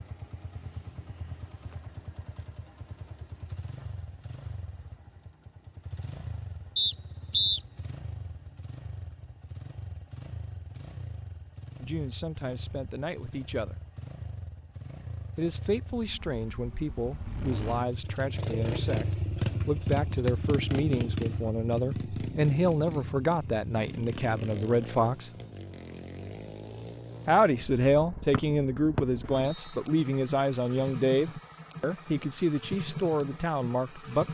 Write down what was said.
June sometimes spent the night with each other. It is fatefully strange when people whose lives tragically intersect look back to their first meetings with one another, and Hale never forgot that night in the cabin of the Red Fox. "Howdy," said Hale, taking in the group with his glance, but leaving his eyes on young Dave. He could see the chief store of the town marked Buck